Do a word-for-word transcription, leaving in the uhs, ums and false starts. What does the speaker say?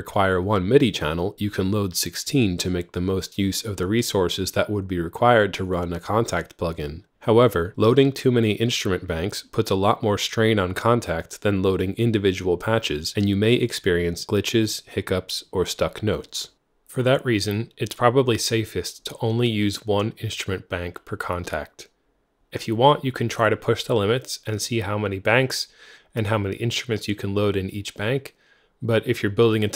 require one MIDI channel, you can load sixteen to make the most use of the resources that would be required to run a Kontakt plugin. However, loading too many instrument banks puts a lot more strain on Kontakt than loading individual patches, and you may experience glitches, hiccups, or stuck notes. For that reason, it's probably safest to only use one instrument bank per Kontakt. If you want, you can try to push the limits and see how many banks and how many instruments you can load in each bank, but if you're building a